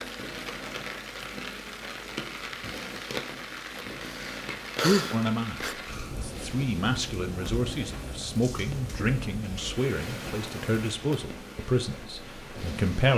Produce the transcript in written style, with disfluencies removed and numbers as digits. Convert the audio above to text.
When a man, 3 masculine resources of smoking, drinking and swearing placed at her disposal, prisons, and compelling